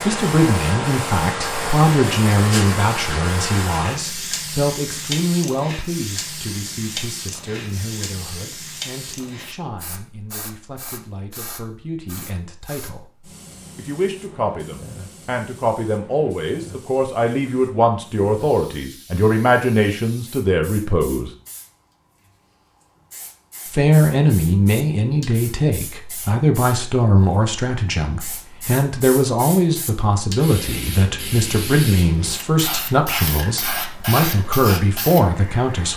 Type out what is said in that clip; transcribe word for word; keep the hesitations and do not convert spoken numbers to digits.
Mister Brigham, in fact, quadragenarian bachelor as he was, felt extremely well pleased to receive his sister in her widowhood and to shine in the reflected light of her beauty and title. If you wish to copy them, and to copy them always, of course I leave you at once to your authorities, and your imaginations to their repose. Fair enemy may any day take, either by storm or stratagem, and there was always the possibility that Mister Bridmain's first nuptials might occur before the Countess